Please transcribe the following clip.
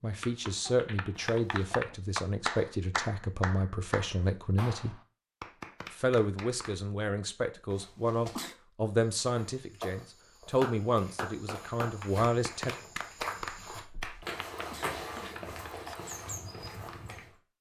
My features certainly betrayed the effect of this unexpected attack upon my professional equanimity. A fellow with whiskers and wearing spectacles, one of them scientific gents, told me once that it was a kind of wireless